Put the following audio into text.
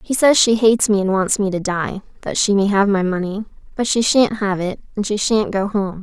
He says she hates me and wants me to die, that she may have my money, but she shan't have it, and she shan't go home.